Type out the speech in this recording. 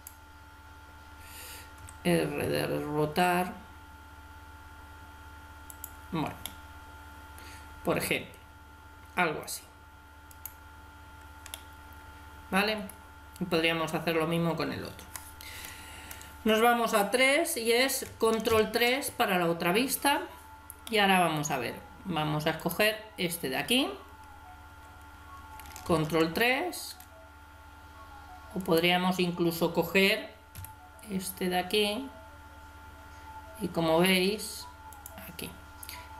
R de rotar. Bueno, por ejemplo, algo así. ¿Vale? Y podríamos hacer lo mismo con el otro. Nos vamos a 3 y es control 3 para la otra vista. Y ahora vamos a ver. Vamos a escoger este de aquí. Control 3. O podríamos incluso coger este de aquí. Y como veis, aquí.